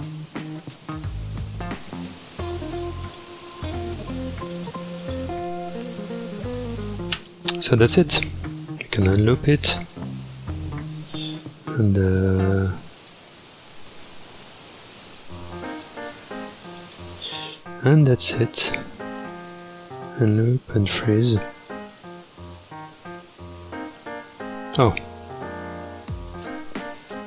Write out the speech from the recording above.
So that's it. You can unloop it, and that's it. Unloop and freeze. Oh.